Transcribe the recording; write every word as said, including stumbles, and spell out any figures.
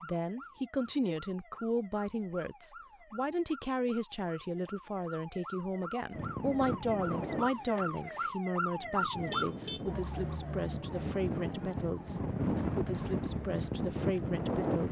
Then he continued in cool, biting words. "Why don't he carry his charity a little farther and take you home again?" "Oh, my darlings, my darlings," he murmured passionately, with his lips pressed to the fragrant petals. With his lips pressed to the fragrant petals.